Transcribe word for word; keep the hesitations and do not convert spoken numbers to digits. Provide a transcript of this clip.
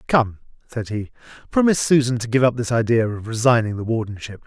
"Come," said he, "promise Susan to give up this idea of resigning the wardenship.